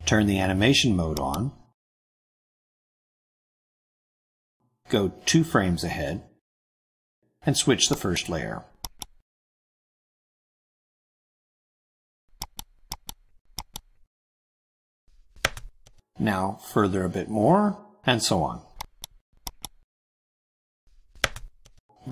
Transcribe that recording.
Turn the animation mode on. Go 2 frames ahead and switch the first layer. Now further a bit more, and so on.